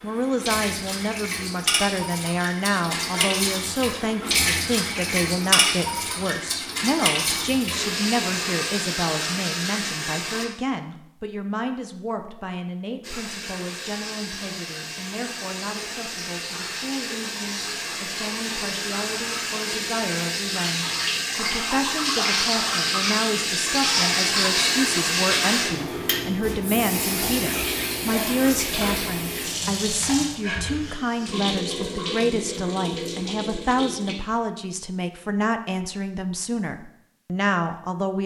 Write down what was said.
Marilla's eyes will never be much better than they are now, although we are so thankful to think that they will not get worse. No, James should never hear Isabella's name mentioned by her again. But your mind is warped by an innate principle of general integrity, and therefore not accessible to the cool reasons of family partiality or desire of revenge. Her professions of attachment were now as disgusting as her excuses were empty, and her demands impeded. My dearest Catherine, I received your 2 kind letters with the greatest delight, and have 1,000 apologies to make for not answering them sooner. Now, although we